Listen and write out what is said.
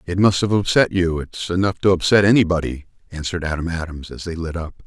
"It must have upset you. It's enough to upset anybody," answered Adam Adams as they lit up.